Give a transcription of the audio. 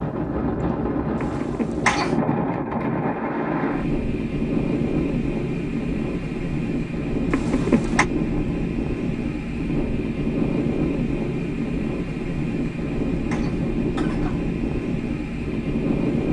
(no speech)